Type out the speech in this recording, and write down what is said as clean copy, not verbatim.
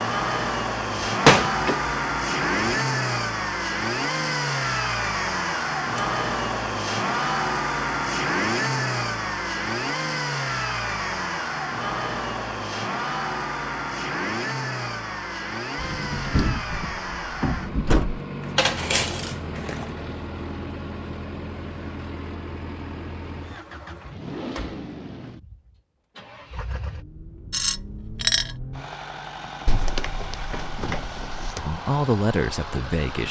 All the letters have the vaguish